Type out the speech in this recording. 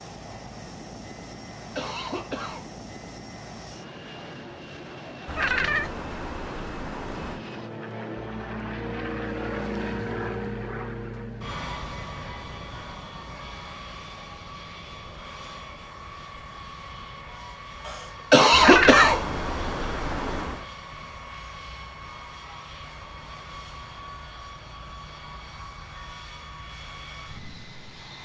(no speech)